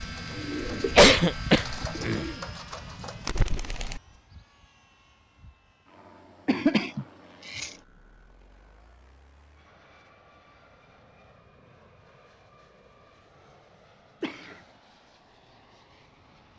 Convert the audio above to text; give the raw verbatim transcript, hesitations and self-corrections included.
(no speech)